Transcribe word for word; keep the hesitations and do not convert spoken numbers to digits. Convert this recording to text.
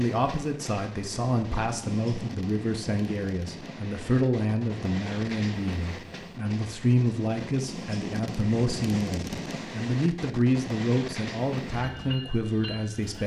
On the opposite side they saw and passed the mouth of the river Sangarius, and the fertile land of the Marian River, and the stream of Lycus, and the Anthemosian lake. And beneath the breeze the ropes and all the tackling quivered as they sped